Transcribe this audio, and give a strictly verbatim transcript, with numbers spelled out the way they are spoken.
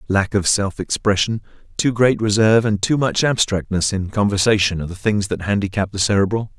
lack of self-expression, too great reserve and too much abstractness in conversation are the things that handicap the cerebral.